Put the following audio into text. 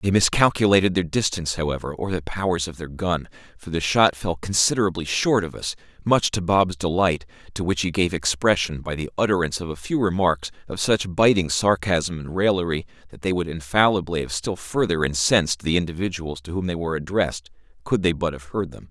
They miscalculated their distance, however, or the powers of their gun, for the shot fell considerably short of us, much to Bob's delight, to which he gave expression by the utterance of a few remarks of such biting sarcasm and raillery that they would infallibly have still further incensed the individuals to whom they were addressed, could they but have heard them.